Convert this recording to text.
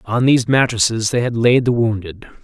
On these mattresses they had laid the wounded.